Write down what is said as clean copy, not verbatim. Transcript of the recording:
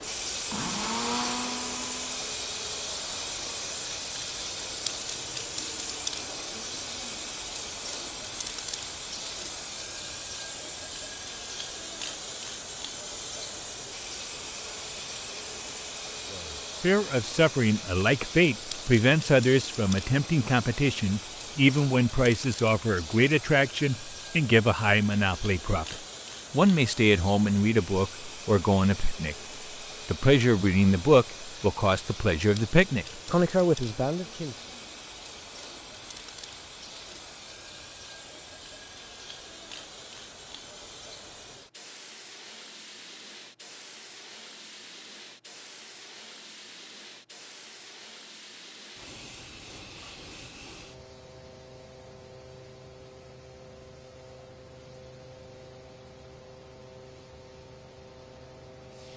Fear of suffering a like fate prevents others from attempting competition even when prices offer a great attraction and give a high monopoly profit. One may stay at home and read a book or go on a picnic. The pleasure of reading the book will cost the pleasure of the picnic. Connachar with his bandit kinsfolk.